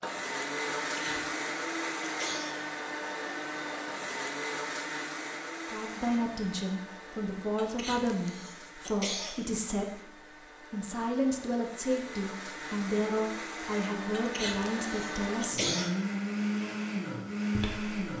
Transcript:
Attract thine attention from the faults of other men, for it is said, "In silence dwelleth safety," and thereof I have heard the lines that tell us